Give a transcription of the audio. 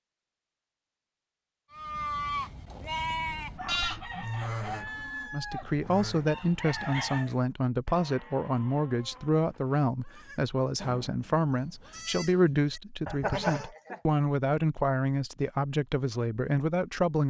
Must decree also that interest on sums lent on deposit or on mortgage throughout the realm, as well as house and farm rents, shall be reduced to 3%. One without inquiring as to the object of his labor and without troubling